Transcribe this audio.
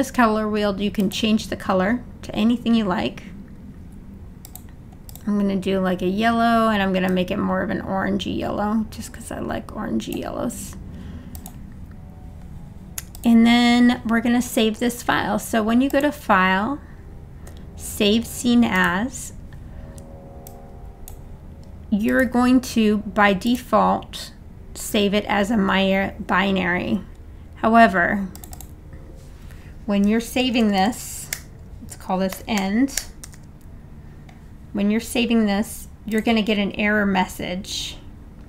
This color wheel, you can change the color to anything you like. I'm going to do like a yellow, and I'm going to make it more of an orangey yellow just because I like orangey yellows. And then we're going to save this file. So when you go to File, Save Scene As, you're going to, by default, save it as a binary. However, when you're saving this, let's call this End. When you're saving this, you're going to get an error message.